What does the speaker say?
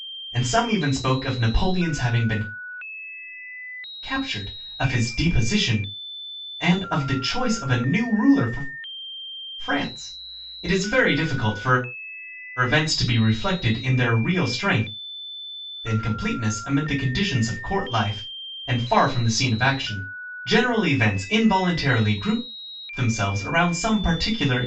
and some even spoke of Napoleon's having been captured, of his deposition, and of the choice of a new ruler for France. It is very difficult for events to be reflected in their real strength and completeness amid the conditions of court life and far from the scene of action. General events involuntarily group themselves around some particular